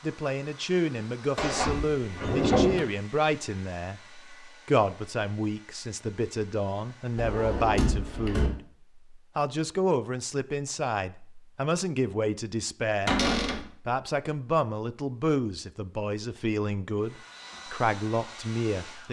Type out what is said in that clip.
They're playing a tune in McGuffey's saloon, and it's cheery and bright in there. God, but I'm weak since the bitter dawn, and never a bite of food. I'll just go over and slip inside. I mustn't give way to despair. Perhaps I can bum a little booze if the boys are feeling good. Crag locked mere.